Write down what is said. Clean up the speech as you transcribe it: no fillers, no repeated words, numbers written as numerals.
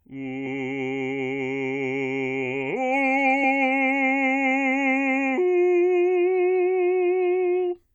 (no speech)